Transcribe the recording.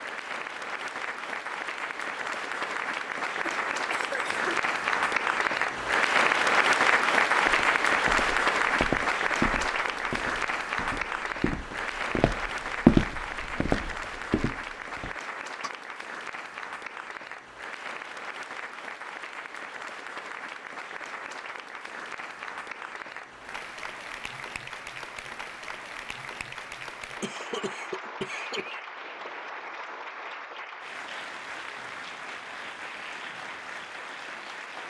(no speech)